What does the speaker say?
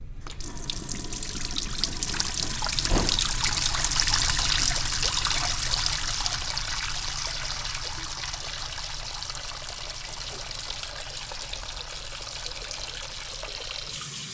(no speech)